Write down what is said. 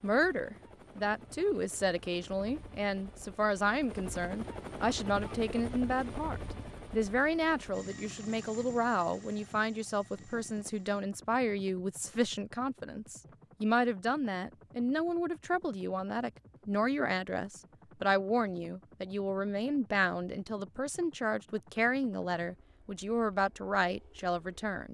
Murder. That, too, is said occasionally, and, so far as I am concerned, I should not have taken it in bad part. It is very natural that you should make a little row when you find yourself with persons who don't inspire you with sufficient confidence. You might have done that, and no one would have troubled you on that, nor your address, but I warn you that you will remain bound until the person charged with carrying the letter, which you are about to write, shall have returned.